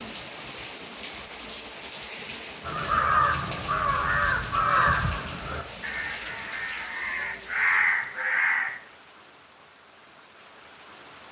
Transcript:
(no speech)